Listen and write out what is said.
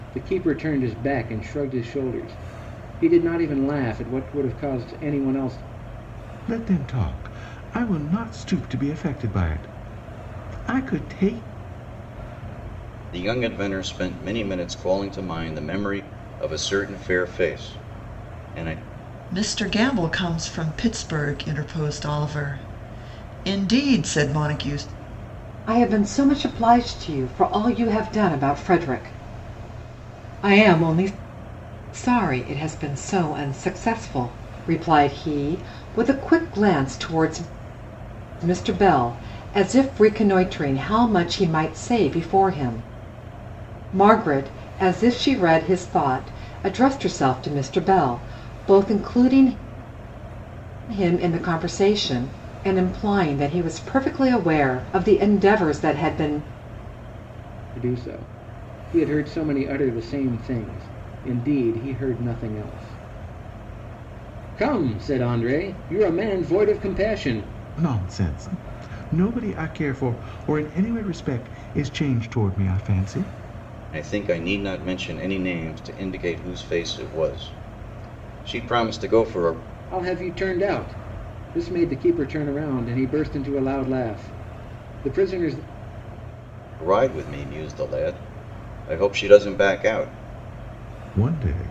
The keeper turned his back and shrugged his shoulders. He did not even laugh at what would have caused anyone else. Let them talk. I will not stoop to be affected by it. I could take... The young inventor spent many minutes calling to mind the memory of a certain fair face. Mr. Gamble comes from Pittsburgh, interposed Oliver. Indeed, said Montague. I have been so much obliged to you for all you have done about Frederick. I am only sorry it has been so unsuccessful, replied he, with a quick glance towards Mr. Bell, as if reconnoitering how much he might say before him. Margaret, as if she read his thought, addressed herself to Mr. Bell, both including him in the conversation and implying that he was perfectly aware of the endeavors that had been to do so. He had heard so many utter the same things. Indeed, he heard nothing else. Come, said Andre, you're a man void of compassion. Nonsense. Nobody I care for or in any way respect is changed toward me, I fancy. I think I need not mention any names to indicate whose face it was. She promised to go for her. I'll have you turned out. This made the keeper turn around, and he burst into a loud laugh. The prisoners... Ride with me, mused the lad. I hope she doesn't back out. One day,